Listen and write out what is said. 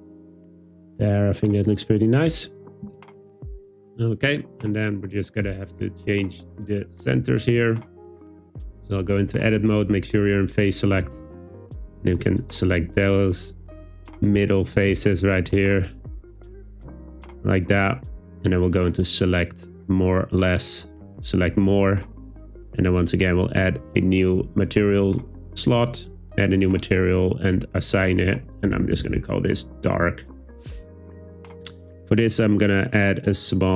There, I think that looks pretty nice. Okay, and then we're just gonna have to change the centers here. So I'll go into edit mode, make sure you're in face select. And you can select those middle faces right here, like that. And then we'll go into select more, less, select more. And then once again, we'll add a new material slot, add a new material and assign it. And I'm just gonna call this dark. For this, I'm gonna add a small